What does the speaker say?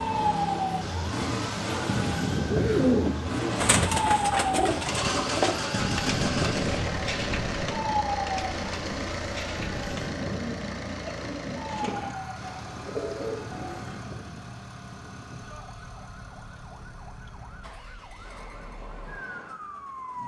(no speech)